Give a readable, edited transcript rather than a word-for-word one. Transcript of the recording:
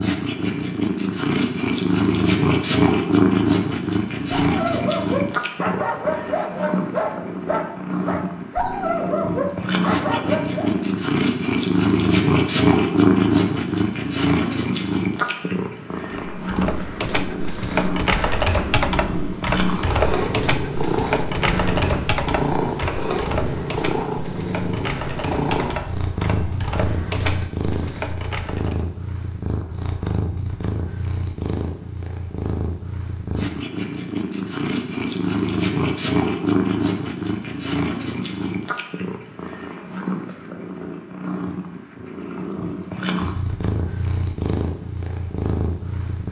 (no speech)